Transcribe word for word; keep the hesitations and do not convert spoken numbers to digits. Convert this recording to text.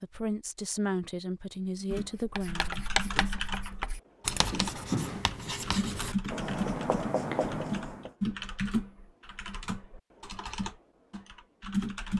The prince dismounted and putting his ear to the ground.